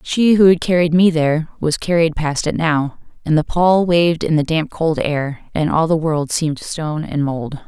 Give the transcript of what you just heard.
She who had carried me there was carried past it now, and the pall waved in the damp cold air, and all the world seemed stone and mold.